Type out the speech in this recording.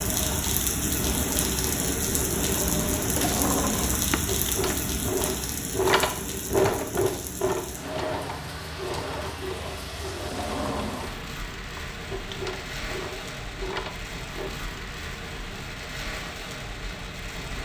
(no speech)